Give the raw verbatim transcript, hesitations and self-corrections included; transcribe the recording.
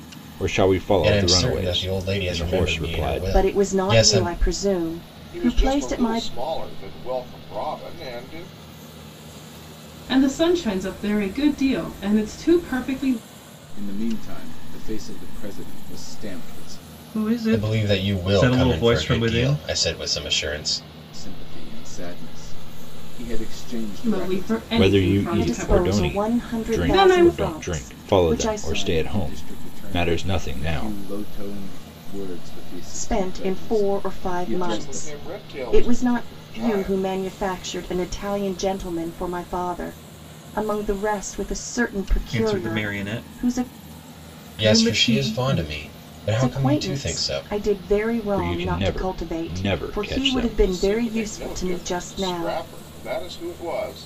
Or shall we follow the runaways? That the old lady has the horse replied. But it was not yes, you, I presume, who placed at my... smaller than Welcome Robin, and... And the sun shines up there a good deal, and it's too perfectly... In the meantime, the face of the president was stamped with... Who is it? I believe that you will come in for a good deal, I said with some assurance. Sympathy and sadness. He had exchanged... Whether you eat or don't eat, drink or don't drink, follow them or stay at home, matters nothing now. Spent in four or five months. It was not you who manufactured an Italian gentleman for my father, among the rest with a certain procurator, the marionette. Who's a... Yes, for she is fond of me. But how come you two think so? I did very wrong not never, to cultivate, never for he would have been very useful to me just now. That is who it was.